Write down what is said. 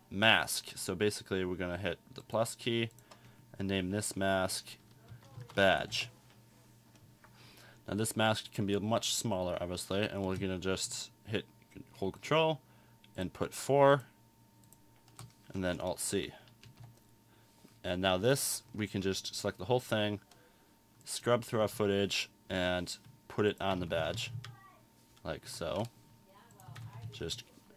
mask. So basically we're going to hit the plus key and name this mask badge. Now this mask can be much smaller obviously, and we're going to just hold Control and put 4 and then Alt C. And now this, we can just select the whole thing, scrub through our footage, and put it on the badge, like so. Just